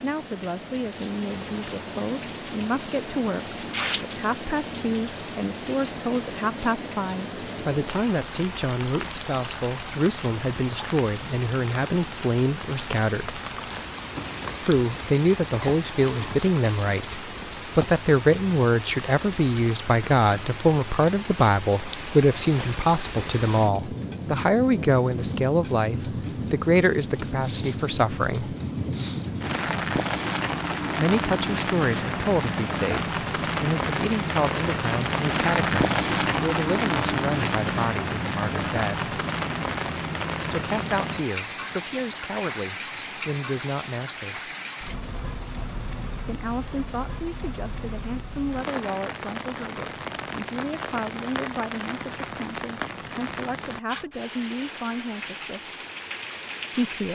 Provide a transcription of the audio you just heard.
Now, said Leslie as they made booths with clothes, we must get to work. It's 2:30, and the stores close at 5:30. By the time that St. John wrote his Gospel, Jerusalem had been destroyed and her inhabitants slain or scattered. True, they knew that the Holy Spirit was bidding them write, but that their written words should ever be used by God to form a part of the Bible would have seemed impossible to them all. The higher we go in the scale of life, the greater is the capacity for suffering. Many touching stories are told of these days, and of the meetings held underground in his catacomb, where the living were surrounded by the bodies of the martyred dead. So cast out fear, for fear is cowardly when he does not master. Then Allison thoughtfully suggested a handsome leather wallet for Uncle Herbert, and Julia Cloud lingered by the handkerchief counter and selected 6 used fine handkerchiefs. You see